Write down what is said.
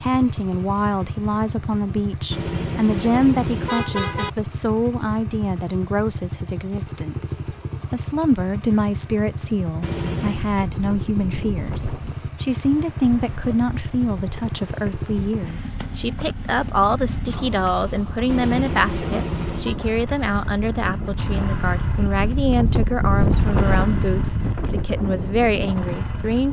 Panting and wild, he lies upon the beach, and the gem that he clutches is the sole idea that engrosses his existence. A slumber did my spirit seal. I had no human fears. She seemed a thing that could not feel the touch of earthly years. She picked up all the sticky dolls and putting them in a basket, she carried them out under the apple tree in the garden. When Raggedy Ann took her arms from around Boots, the kitten was very angry. Green